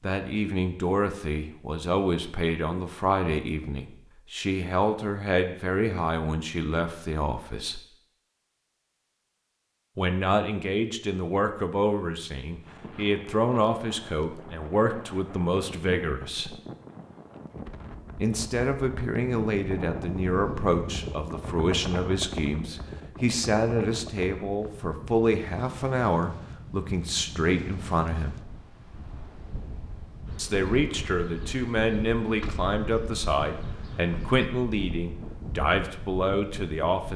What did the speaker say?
That evening Dorothy was always paid on the Friday evening. She held her head very high when she left the office. When not engaged in the work of overseeing, he had thrown off his coat and worked with the most vigorous. Instead of appearing elated at the near approach of the fruition of his schemes, he sat at his table for fully half an hour, looking straight in front of him. As they reached her, the two men nimbly climbed up the side, and Quentin, leading, dived below to the office